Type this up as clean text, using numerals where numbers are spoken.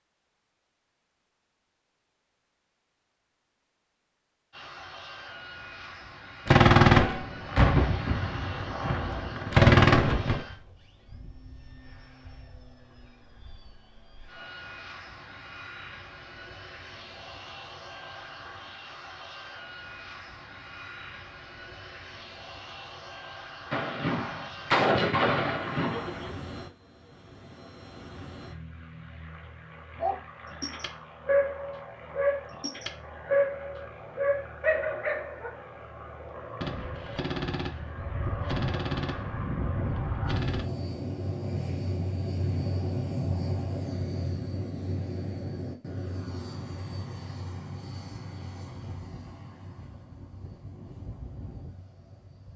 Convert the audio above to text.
(no speech)